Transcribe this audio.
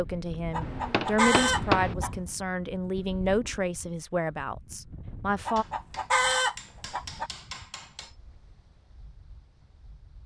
spoken to him, Dermody's pride was concerned in leaving no trace of his whereabouts. My father